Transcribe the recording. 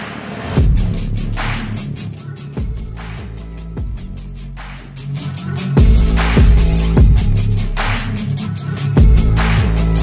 (no speech)